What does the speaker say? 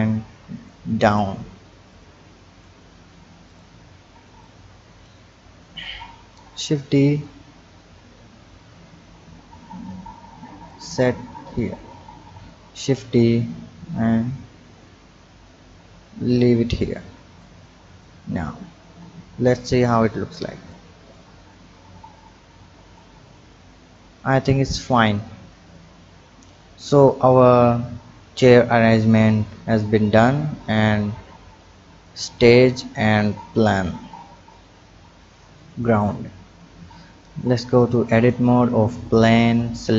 and down. Shift D, set here. Shift D and leave it here. Now let's see how it looks like. I think it's fine. So our chair arrangement has been done, and stage and plan ground. Let's go to edit mode of plane.